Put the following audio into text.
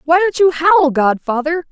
Why don't you howl, Godfather?